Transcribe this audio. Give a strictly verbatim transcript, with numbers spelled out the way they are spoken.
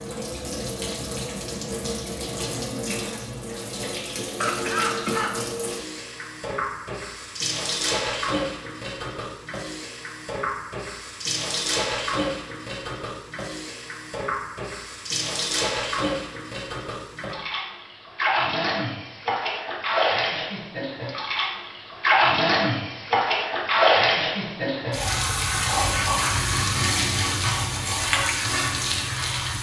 (no speech)